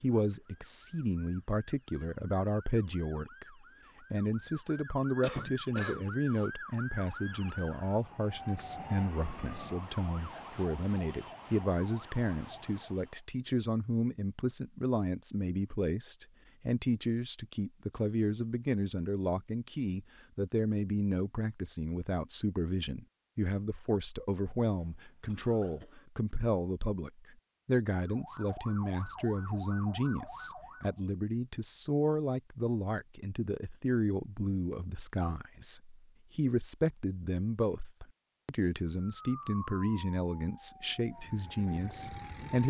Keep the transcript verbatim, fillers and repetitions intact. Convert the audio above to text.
He was exceedingly particular about arpeggio work, and insisted upon the repetition of every note and passage until all harshness and roughness of tone were eliminated. He advises parents to select teachers on whom implicit reliance may be placed, and teachers to keep the claviers of beginners under lock and key, that there may be no practicing without supervision. You have the force to overwhelm, control, compel the public. Their guidance left him master of his own genius, at liberty to soar like the lark into the ethereal blue of the skies. He respected them both. Patriotism steeped in Parisian elegance shaped his genius, and